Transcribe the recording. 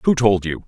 Who told you?